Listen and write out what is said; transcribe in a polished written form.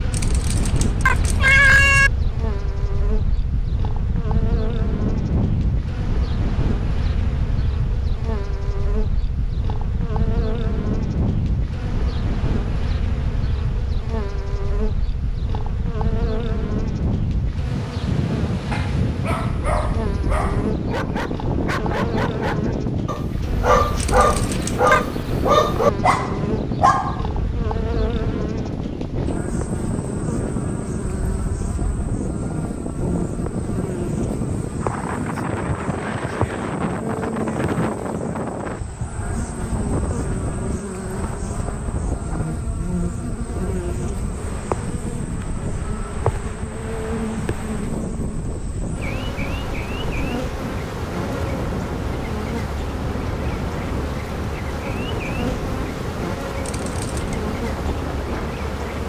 (no speech)